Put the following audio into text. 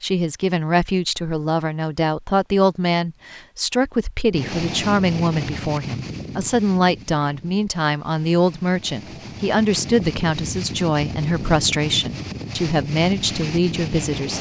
She has given refuge to her lover, no doubt, thought the old man, struck with pity for the charming woman before him. A sudden light dawned, meantime, on the old merchant. He understood the Countess's joy and her prostration. "You have managed to lead your visitors